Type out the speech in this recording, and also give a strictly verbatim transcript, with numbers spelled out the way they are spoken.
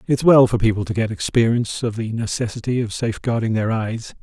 It's well for people to get experience of the necessity of safeguarding their eyes.